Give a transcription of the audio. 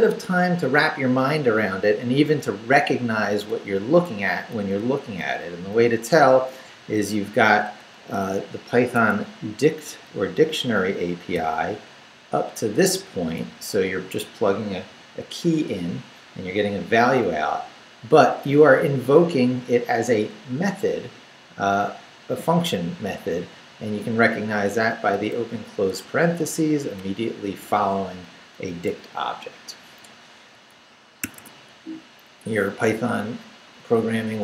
of time to wrap your mind around it and even to recognize what you're looking at when you're looking at it. And the way to tell is you've got the Python dict or dictionary API up to this point, so you're just plugging a key in and you're getting a value out, but you are invoking it as a method, a function method, and you can recognize that by the open close parentheses immediately following a dict object. Your Python programming